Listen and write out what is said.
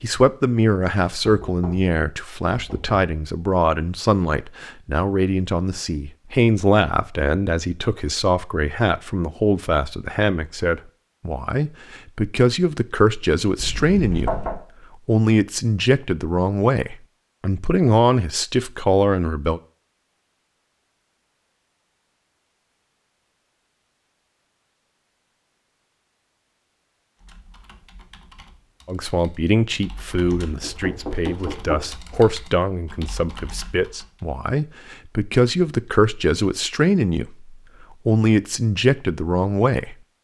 He swept the mirror a half-circle in the air to flash the tidings abroad in sunlight, now radiant on the sea. Haines laughed, and, as he took his soft grey hat from the holdfast of the hammock, said, "Why? Because you have the cursed Jesuit strain in you. Only it's injected the wrong way." And putting on his stiff collar and rebellion, swamp, eating cheap food and the streets paved with dust, horse dung and consumptive spits. "Why? Because you have the cursed Jesuit strain in you. Only it's injected the wrong way."